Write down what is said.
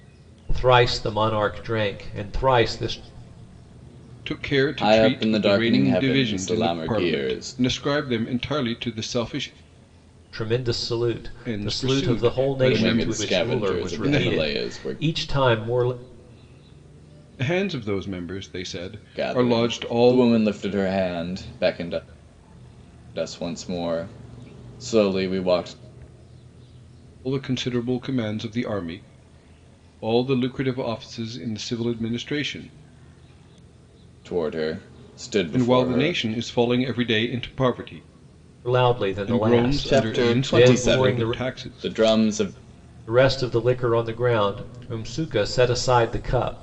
Thrice the monarch drank, and thrice this took care to treat the reigning divisions in the Parliament, and ascribe them entirely to the selfish tremendous salute, the salute of the whole nation to its ruler was repeated, each time more. The hands of those members, they said, are lodged all. The woman lifted her hand, beckoned us once more. Slowly we walked. All the considerable commands of the army, all the lucrative offices in the civil administration. Toward her, stood before her. And while the nation is falling every day into poverty, loudly than the last. Chapter 27. The drums of the rest of the liquor on the ground, Umsuka set aside the cup.